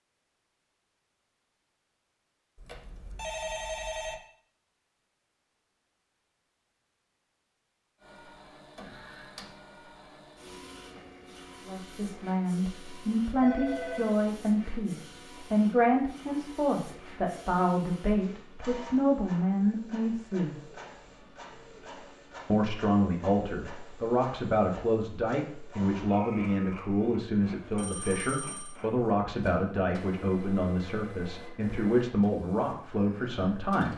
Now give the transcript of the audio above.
This land in plenty, joy, and peace, and grant henceforth that foul debate twixt noble men may cease. More strongly altered, the rocks about a closed dike, in which lava began to cool as soon as it filled the fissure, or the rocks about a dike which opened on the surface, and through which the molten rock flowed for some time.